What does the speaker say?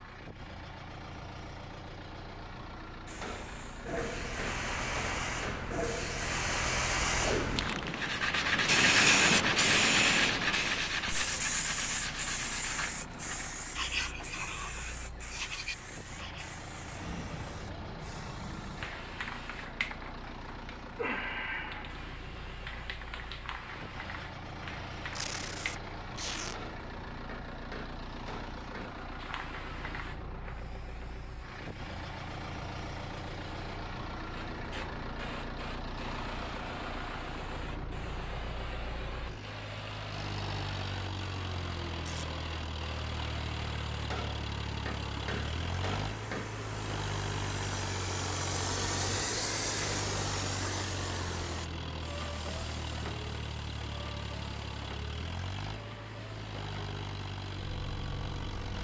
(no speech)